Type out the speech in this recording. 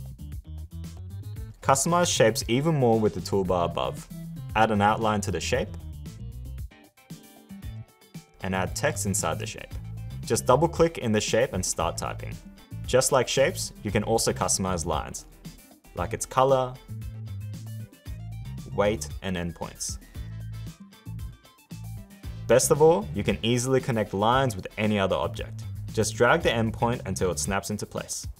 Customize shapes even more with the toolbar above. Add an outline to the shape, and add text inside the shape. Just double click in the shape and start typing. Just like shapes, you can also customize lines, like its color, weight, and endpoints. Best of all, you can easily connect lines with any other object. Just drag the endpoint until it snaps into place.